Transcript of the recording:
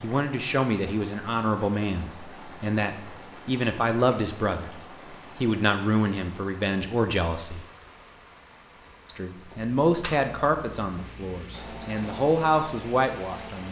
He wanted to show me that he was an honorable man, and that, even if I loved his brother, he would not ruin him for revenge or jealousy. And most had carpets on the floors, and the whole house was whitewashed on